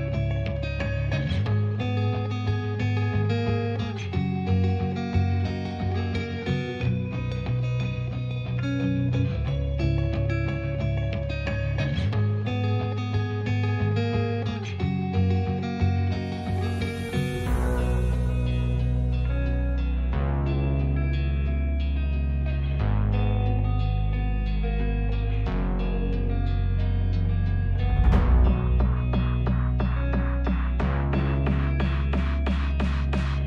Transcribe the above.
(no speech)